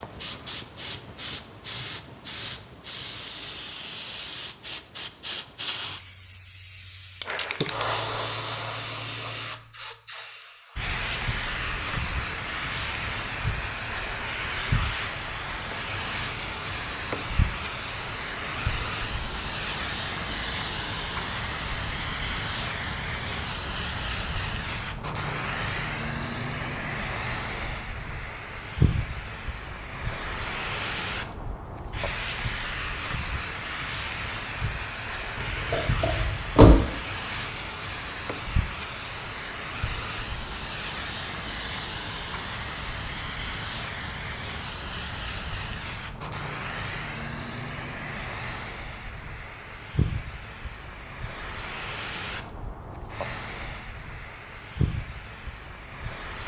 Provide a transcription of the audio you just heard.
(no speech)